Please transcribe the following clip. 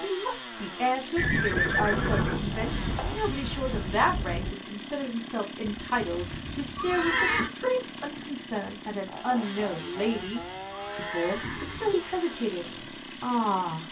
The answer to which Aristotle invents nobody short of that rank would consider himself entitled to stare with such frank unconcern at an unknown lady, before, until he hesitated. Ah!